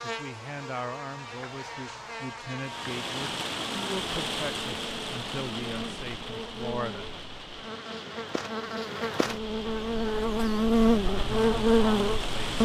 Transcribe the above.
As we hand our arms over to Lieutenant Gatewood, he will protect us until we are safe in Florida.